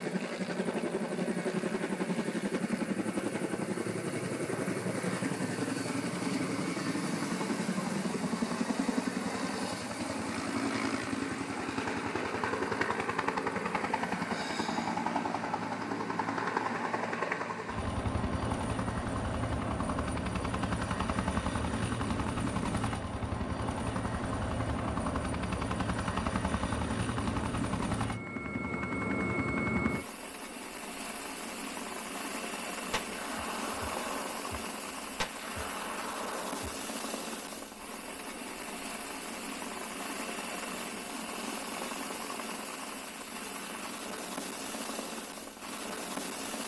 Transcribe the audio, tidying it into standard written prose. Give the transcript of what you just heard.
(no speech)